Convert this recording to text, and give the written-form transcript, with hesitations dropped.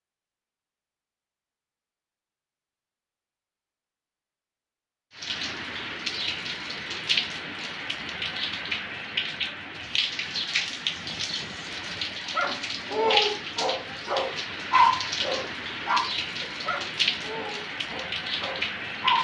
(no speech)